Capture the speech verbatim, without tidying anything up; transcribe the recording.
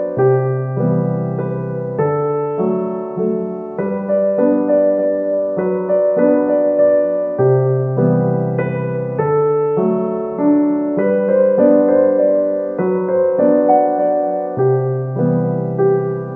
(no speech)